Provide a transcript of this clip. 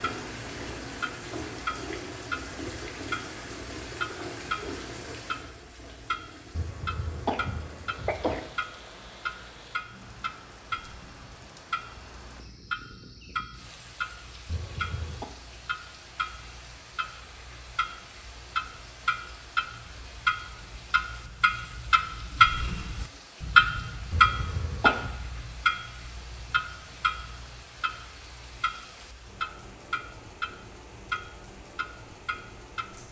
(no speech)